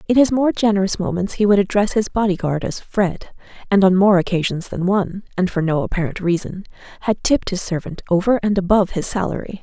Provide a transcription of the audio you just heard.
In his more generous moments he would address his bodyguard as Fred, and on more occasions than one, and for no apparent reason, had tipped his servant over and above his salary.